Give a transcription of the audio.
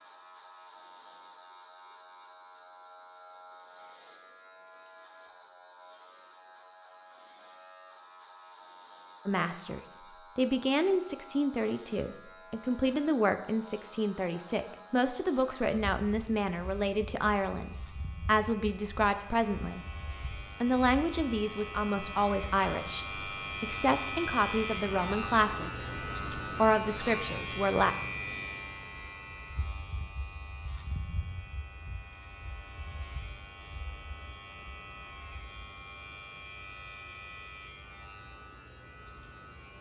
The Masters. They began in 1632 and completed the work in 1636. Most of the books written out in this manner related to Ireland, as will be described presently, and the language of these was almost always Irish, except in copies of the Roman classics or of the Scriptures were Latin.